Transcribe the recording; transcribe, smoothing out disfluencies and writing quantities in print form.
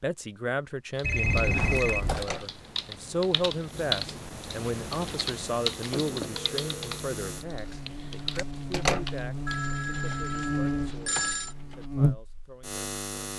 Betsy grabbed her champion by the forelock, however, and so held him fast, and when the officers saw that the mule was restrained from further attacks, they crept fearfully back and picked up their swords, said Files, throwing them.